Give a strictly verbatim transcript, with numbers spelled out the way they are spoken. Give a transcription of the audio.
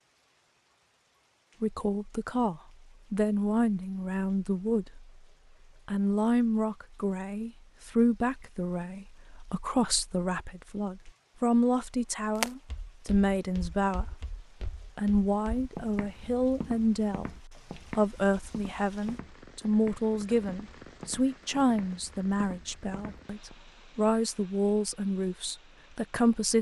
Recalled the car, then winding round the wood, and lime rock grey threw back the ray across the rapid flood, from lofty tower to maiden's bower, and wide o'er hill and dell, of earthly heaven to mortals given, sweet chimes the marriage bell. Rise the walls and roofs that compass it